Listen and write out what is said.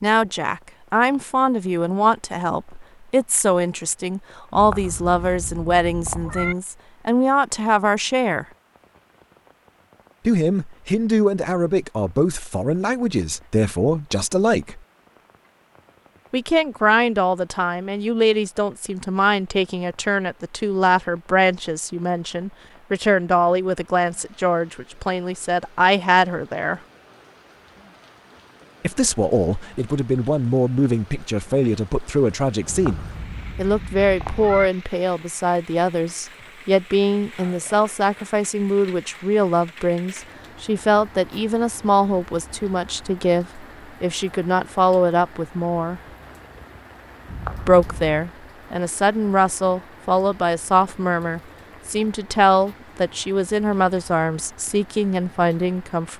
Now, Jack, I'm fond of you and want to help. It's so interesting, all these lovers and weddings and things, and we ought to have our share. To him, Hindu and Arabic are both foreign languages, therefore just alike. We can't grind all the time, and you ladies don't seem to mind taking a turn at the two latter branches you mention, returned Dolly with a glance at George, which plainly said, I had her there. If this were all, it would have been one more moving picture failure to put through a tragic scene. It looked very poor and pale beside the others, yet being in the self-sacrificing mood which real love brings, she felt that even a small hope was too much to give, if she could not follow it up with more. Broke there, and a sudden rustle, followed by a soft murmur, seemed to tell that she was in her mother's arms, seeking and finding comfort.